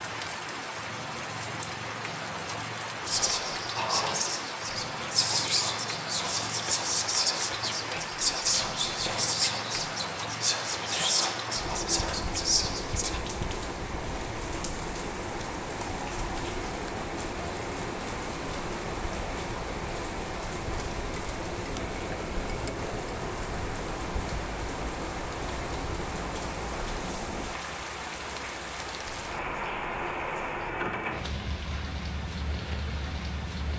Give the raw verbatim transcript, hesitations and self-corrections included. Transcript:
(no speech)